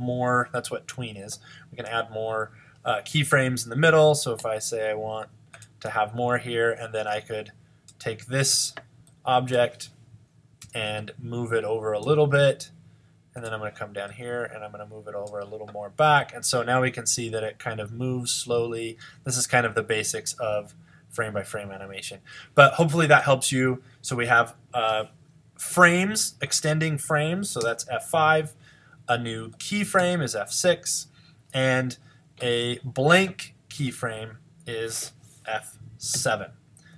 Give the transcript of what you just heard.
more, that's what tween is. We can add more keyframes in the middle. So if I say I want to have more here, and then I could take this object and move it over a little bit, and then I'm going to come down here and I'm going to move it over a little more back. And so now we can see that it kind of moves slowly. This is kind of the basics of frame-by-frame animation. But hopefully that helps you. So we have frames, extending frames, so that's F5. A new keyframe is F6. And a blank keyframe is F7.